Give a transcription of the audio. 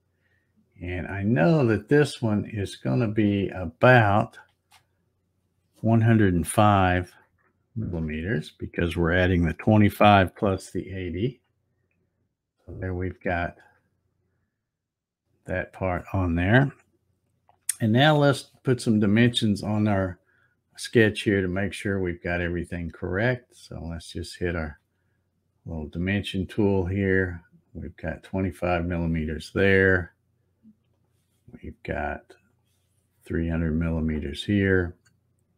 And I know that this one is going to be about 105 millimeters because we're adding the 25 plus the 80. So there we've got that part on there. And now let's put some dimensions on our sketch here to make sure we've got everything correct. So let's just hit our little dimension tool here. We've got 25 millimeters there. We've got 300 millimeters here.